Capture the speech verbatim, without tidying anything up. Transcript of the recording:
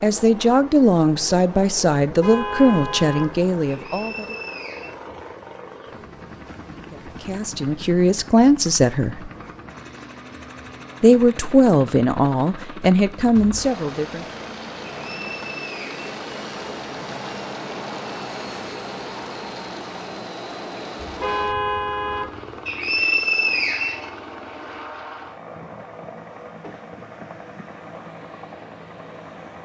As they jogged along side by side, the Little Colonel chatting gaily of all that it casting curious glances at her. They were twelve in all, and had come in several different